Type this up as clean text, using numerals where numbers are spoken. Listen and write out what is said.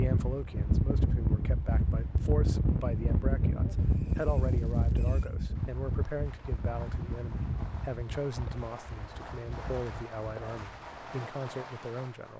The Amphilochians, most of whom were kept back by force by the Ambraciots, had already arrived at Argos, and were preparing to give battle to the enemy, having chosen Demosthenes to command the whole of the allied army, in concert with their own general.